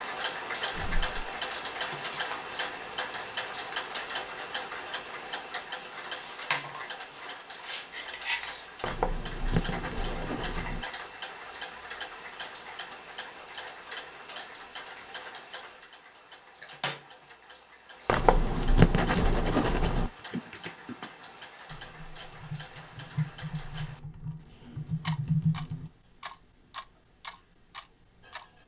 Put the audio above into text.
(no speech)